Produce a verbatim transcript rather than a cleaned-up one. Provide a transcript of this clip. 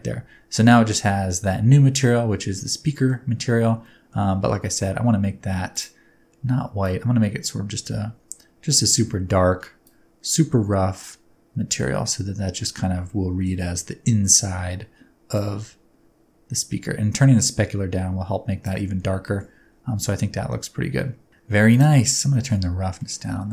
there. So now it just has that new material, which is the speaker material. Um, but like I said, I want to make that not white. I want to make it sort of just a, just a super dark, super rough material, so that that just kind of will read as the inside of the speaker. And turning the specular down will help make that even darker. Um, so I think that looks pretty good. Very nice. I'm going to turn the roughness down.